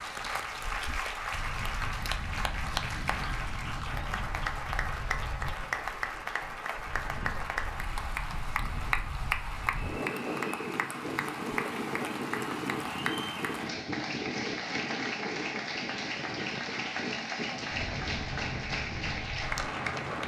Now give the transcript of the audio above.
(no speech)